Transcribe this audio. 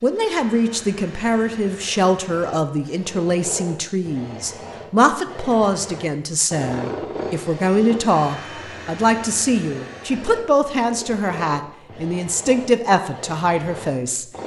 When they had reached the comparative shelter of the interlacing trees, Moffat paused again to say, "If we're going to talk, I'd like to see you." She put both hands to her hat in the instinctive effort to hide her face.